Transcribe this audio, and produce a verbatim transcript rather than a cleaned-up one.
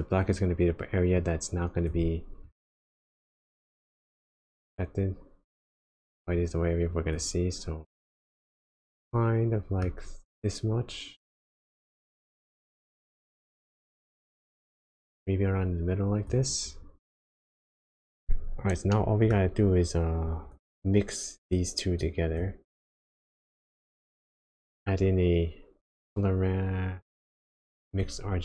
The black is going to be the area that's not going to be affected. White is the area we're going to see, so kind of like this much. Maybe around the middle like this. Alright, so now all we gotta do is uh, mix these two together. Add in a color mix R G B.